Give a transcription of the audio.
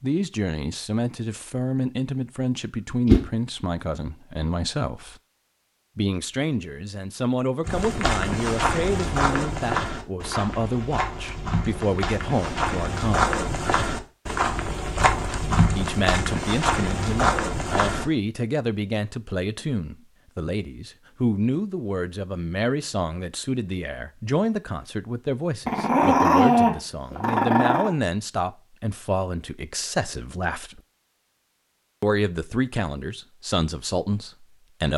These journeys cemented a firm and intimate friendship between the prince, my cousin, and myself. Being strangers and somewhat overcome with wine, we were afraid of meeting that or some other watch before we get home to our convent. Each man took the instrument he loved. All three together began to play a tune. The ladies, who knew the words of a merry song that suited the air, joined the concert with their voices, but the words of the song made them now and then stop and fall into excessive laughter. Story of the Three Calendars, Sons of Sultans, and